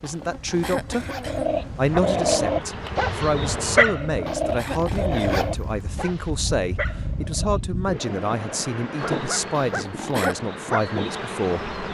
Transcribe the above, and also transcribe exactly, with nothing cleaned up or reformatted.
Isn't that true, Doctor? I nodded assent, for I was so amazed that I hardly knew what to either think or say. It was hard to imagine that I had seen him eat up his spiders and flies not five minutes before.